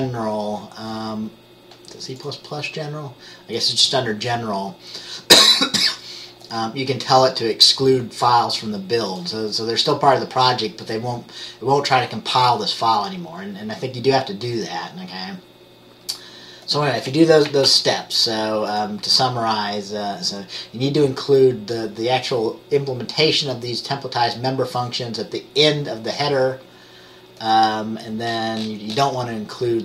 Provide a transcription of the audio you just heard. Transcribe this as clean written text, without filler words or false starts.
General, C++ General? I guess it's just under General. You can tell it to exclude files from the build, so they're still part of the project, but it won't try to compile this file anymore, and I think you do have to do that. Okay. So anyway, if you do those steps, so to summarize, so you need to include the actual implementation of these templatized member functions at the end of the header, and then you don't want to include